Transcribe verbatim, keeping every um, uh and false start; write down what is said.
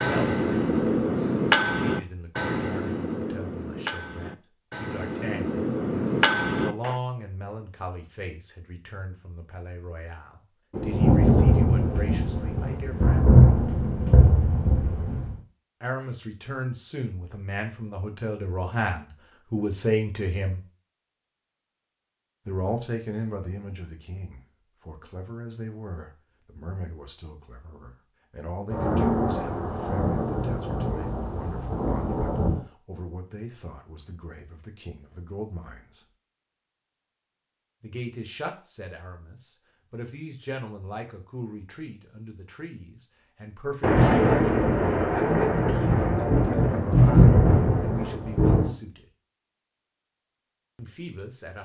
said Porthos, seated in the courtyard of the Hôtel de la Chevrette, to D'Artagnan, who, with a long and melancholy face, had returned from the Palais Royal. "Did he receive you ungraciously, my dear friend?" Aramis returned soon with a man from the Hôtel de Rohan, who was saying to him: "They were all taken in by the image of the king, for, clever as they were, the mermaid was still cleverer, and all they could do was to have her fairy of the desert to make a wonderful monument over what they thought was the grave of the king of the gold mines." "The gate is shut," said Aramis, "but if these gentlemen like a cool retreat under the trees and perfect seclusion, I will get the key from the Hôtel de Rohan, and we shall be well suited." Phoebus, at a